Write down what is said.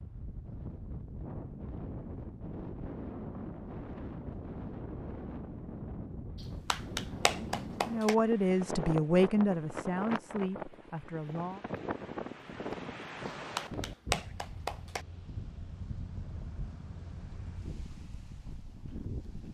Know what it is to be awakened out of a sound sleep after a long...